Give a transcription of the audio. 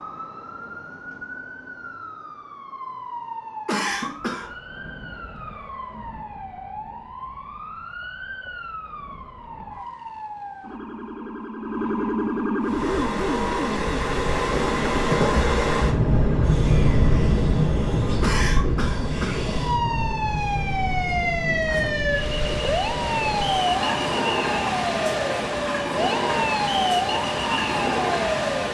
(no speech)